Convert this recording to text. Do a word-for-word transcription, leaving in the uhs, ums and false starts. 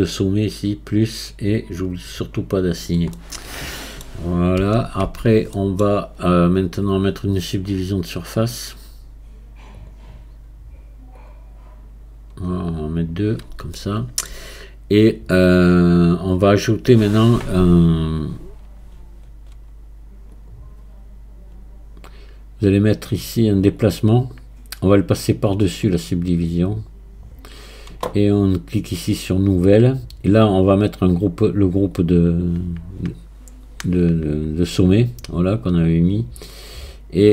Le sommet ici, plus, et j'oublie surtout pas d'assigner. Voilà, après on va euh, maintenant mettre une subdivision de surface. Voilà, on va en mettre deux, comme ça. Et euh, on va ajouter maintenant un... Vous allez mettre ici un déplacement. On va le passer par-dessus la subdivision. Et on clique ici sur Nouvelle. Et là, on va mettre un groupe, le groupe de, de, de, de sommet. Voilà, qu'on avait mis.